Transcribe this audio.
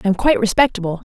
I'm quite respectable.